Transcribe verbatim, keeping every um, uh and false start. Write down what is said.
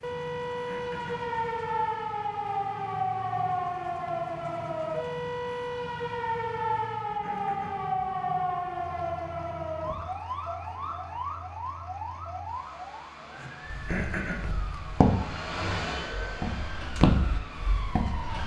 (no speech)